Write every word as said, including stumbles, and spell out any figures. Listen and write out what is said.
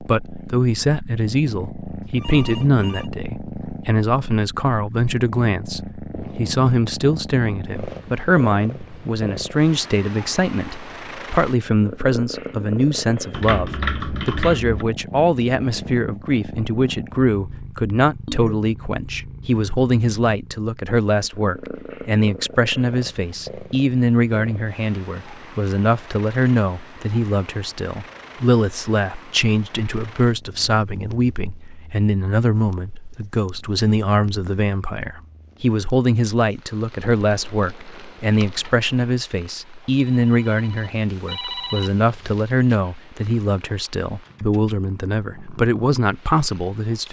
But, though he sat at his easel, he painted none that day, and as often as Carl ventured a glance, he saw him still staring at him. But her mind was in a strange state of excitement, partly from the presence of a new sense of love, the pleasure of which all the atmosphere of grief into which it grew could not totally quench. He was holding his light to look at her last work, and the expression of his face, even in regarding her handiwork, was enough to let her know that he loved her still. Lilith's laugh changed into a burst of sobbing and weeping, and in another moment the ghost was in the arms of the vampire. He was holding his light to look at her last work, and the expression of his face, even in regarding her handiwork, was enough to let her know that he loved her still. Bewilderment than ever, but it was not possible that his